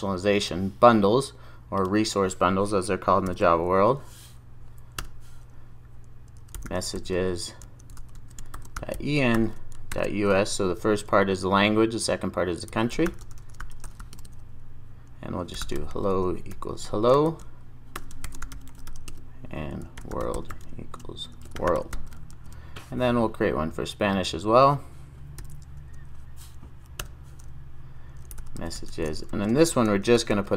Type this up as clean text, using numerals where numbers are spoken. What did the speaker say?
personalization bundles, or resource bundles as they're called in the Java world. Messages.en.us. So the first part is the language, the second part is the country. And we'll just do hello equals hello and world equals world. And then we'll create one for Spanish as well. Messages. And then this one we're just going to put